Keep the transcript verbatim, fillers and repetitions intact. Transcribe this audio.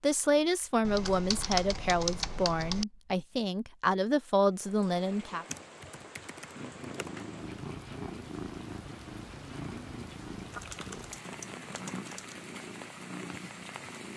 This latest form of women's head apparel was born, I think, out of the folds of the linen cap.